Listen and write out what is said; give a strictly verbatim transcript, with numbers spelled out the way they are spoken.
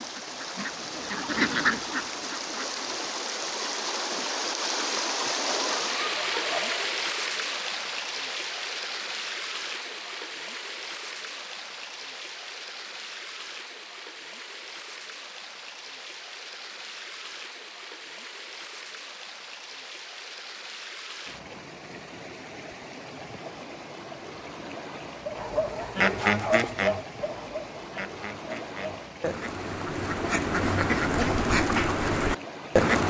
(no speech)